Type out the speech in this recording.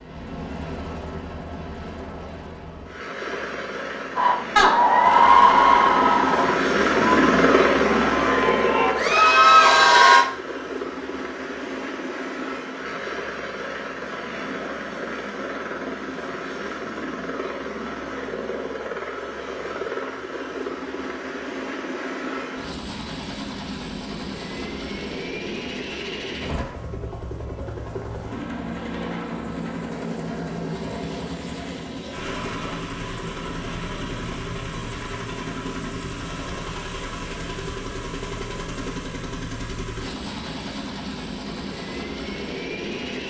(no speech)